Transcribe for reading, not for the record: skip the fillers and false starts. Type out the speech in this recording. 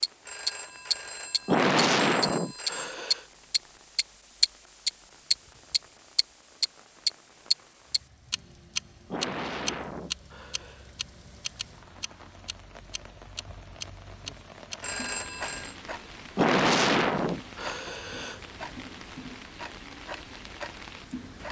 (no speech)